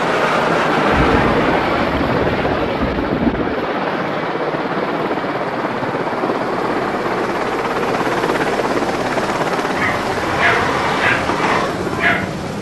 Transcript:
(no speech)